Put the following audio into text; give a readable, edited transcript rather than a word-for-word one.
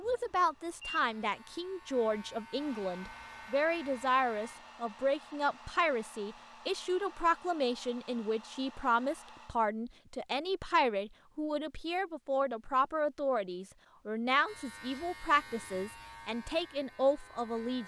It was about this time that King George of England, very desirous of breaking up piracy, issued a proclamation in which he promised pardon to any pirate who would appear before the proper authorities, renounce his evil practices, and take an oath of allegiance.